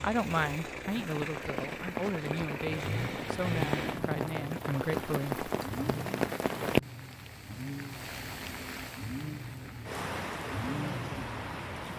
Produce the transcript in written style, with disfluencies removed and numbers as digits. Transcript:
I don't mind. I ain't no little girl. I'm older than you and Daisy. So now, cried Nan, ungratefully.